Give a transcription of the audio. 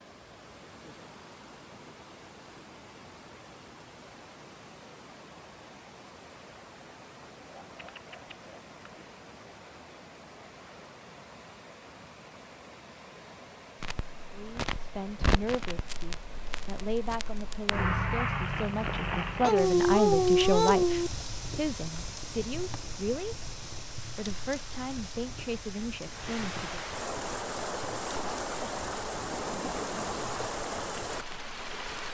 Spent nervously, that lay back on the pillow with scarcely so much as the flutter of an eyelid to show life. "Susan, did you? Really?" For the first time a faint trace of interest came into the girl's